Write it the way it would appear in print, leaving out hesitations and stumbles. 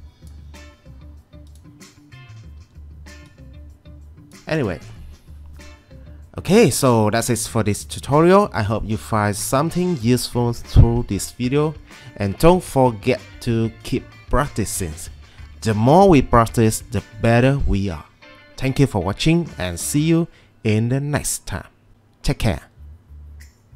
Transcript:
Anyway, okay, so that's it for this tutorial. I hope you find something useful through this video, and don't forget to keep practicing. The more we practice, the better we are. Thank you for watching, and see you in the next time. Take care.